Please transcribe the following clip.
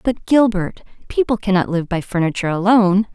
But Gilbert, people cannot live by furniture alone.